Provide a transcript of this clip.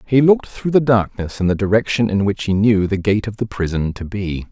He looked through the darkness in the direction in which he knew the gate of the prison to be.